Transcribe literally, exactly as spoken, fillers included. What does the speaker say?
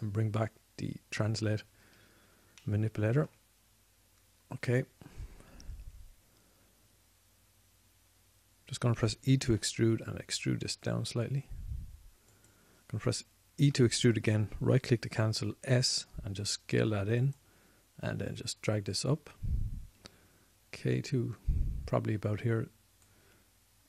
and bring back the translate manipulator. Okay. Just going to press E to extrude and extrude this down slightly. Going to press E to extrude again, right click to cancel, S, and just scale that in, and then just drag this up. Okay, to probably about here.